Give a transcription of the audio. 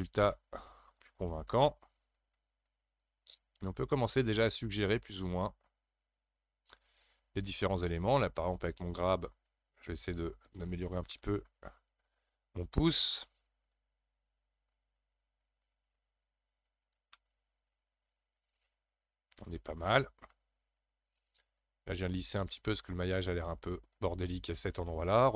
résultats plus convaincants. Et on peut commencer déjà à suggérer plus ou moins les différents éléments. Là, par exemple, avec mon grab, je vais essayer d'améliorer un petit peu mon pouce. On est pas mal. Là, je viens de lisser un petit peu parce que le maillage a l'air un peu bordélique à cet endroit-là.